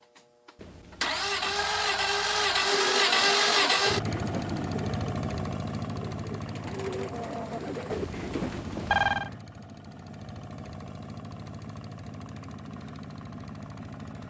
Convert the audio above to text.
(no speech)